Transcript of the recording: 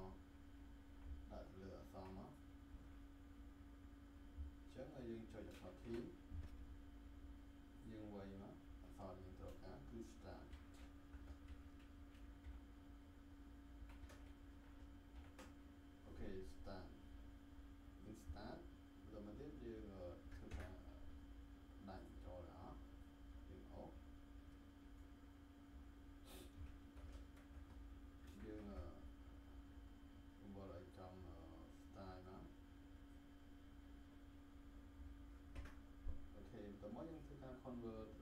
đặt lửa xong á trước là dương cho cho thí dương quay nó sau dương tổ cá cứ start ok start dương start rồi mình tiếp dương thực hiện đánh cho đó dương ốp dương vào lại trong style nó ok tôi mới những thực hiện convert